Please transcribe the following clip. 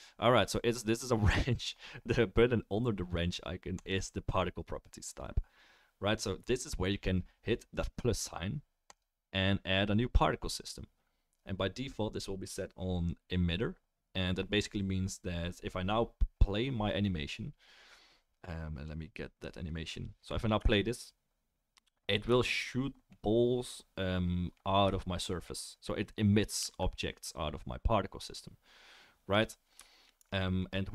All right, so this is a range. The button under the range icon is the particle properties type, right? So this is where you can hit that plus sign and add a new particle system. And by default, this will be set on emitter. And that basically means that if I now play my animation, and let me get that animation. So if I now play this, it will shoot balls out of my surface. So it emits objects out of my particle system, right? And